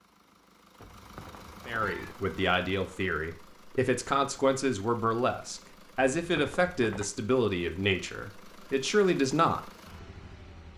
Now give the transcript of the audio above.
Married with the ideal theory, if its consequences were burlesque, as if it affected the stability of nature. It surely does not.